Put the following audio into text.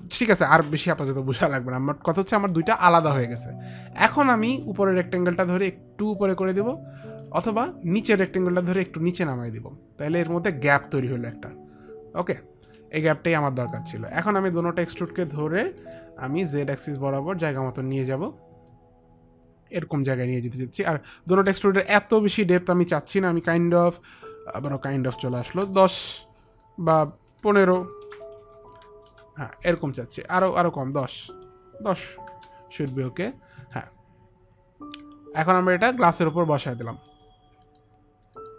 ঠিক আছে, আর বেশি আপাতত বোঝা লাগবে না। আমার কথা হচ্ছে আমার দুইটা আলাদা হয়ে গেছে। এখন আমি উপরের রেক্টেঙ্গেলটা ধরে একটু উপরে করে দেব, অথবা নিচের রেক্টেঙ্গেলটা ধরে একটু নিচে নামাই দিব, তাহলে এর মধ্যে গ্যাপ তৈরি হলো একটা। ওকে, এই গ্যাপটাই আমার দরকার ছিল। এখন আমি দোনোটা এক্সট্রুডকে ধরে আমি জেড অ্যাক্সিস বরাবর জায়গা মতো নিয়ে যাব, এরকম জায়গায় নিয়ে যেতে চাচ্ছি। আর দোনোটা এক্সট্রুডের এত বেশি ডেপথ আমি চাচ্ছি না, আমি কাইন্ড অফ চলে আসলো 10 বা 15, হ্যাঁ এরকম চাচ্ছি, আরও কম 10 শুড বি ওকে। হ্যাঁ, এখন আমরা এটা গ্লাসের উপর বসায় দিলাম।